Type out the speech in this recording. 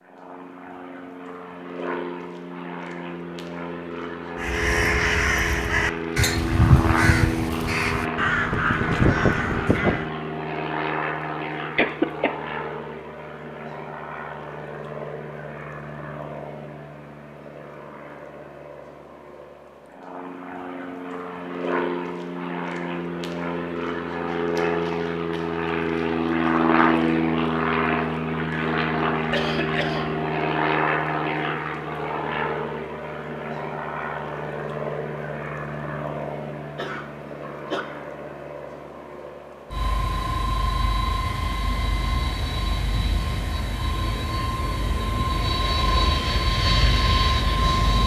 (no speech)